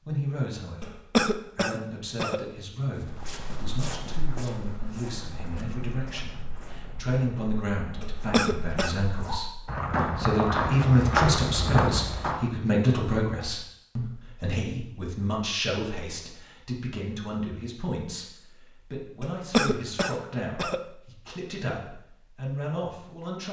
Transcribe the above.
When he rose, however, Helen observed that his robe was much too long and loose for him in every direction, trailing upon the ground to bang about his ankles, so that even with trussed-up skirts he could make little progress. And he, with much show of haste, did begin to undo his points. But when I threw his frock down, he clipped it up and ran off all untroubled.